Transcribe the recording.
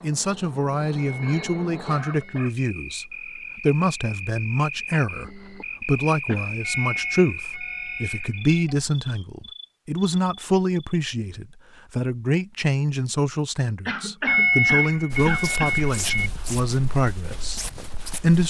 In such a variety of mutually contradictory views, there must have been much error, but likewise much truth, if it could be disentangled. It was not fully appreciated that a great change in social standards, controlling the growth of population, was in progress, and